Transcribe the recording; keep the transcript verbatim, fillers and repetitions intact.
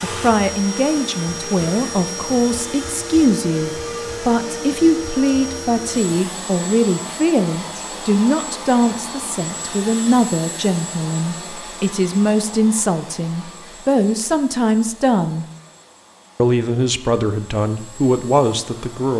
A prior engagement will, of course, excuse you, but if you plead fatigue or really feel it, do not dance the set with another gentleman. It is most insulting, though sometimes done. Earlier than his brother had done, who it was that the girl